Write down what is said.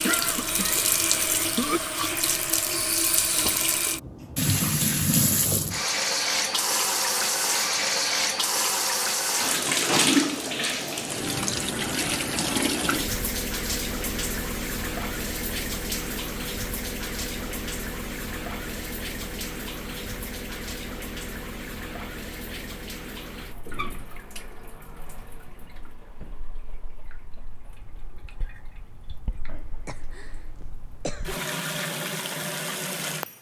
(no speech)